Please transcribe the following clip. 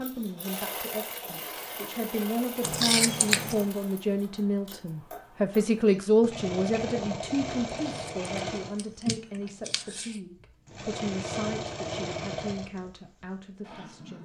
company him back to Oxford, which had been one of the plans he had formed on the journey to Milton. Her physical exhaustion was evidently too complete for her to undertake any such fatigue, putting the sight that she would have to encounter out of the question.